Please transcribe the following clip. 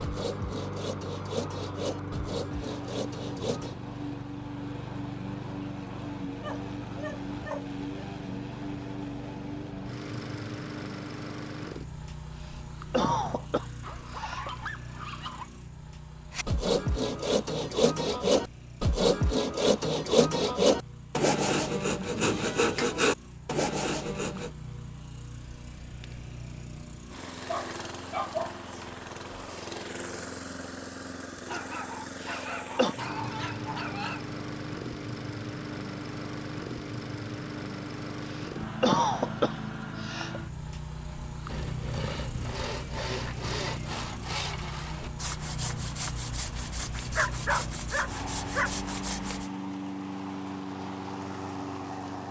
(no speech)